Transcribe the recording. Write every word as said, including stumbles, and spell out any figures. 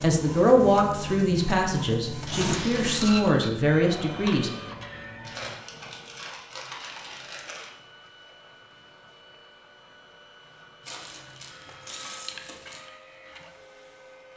As the girl walked through these passages, she could hear snores of various degrees.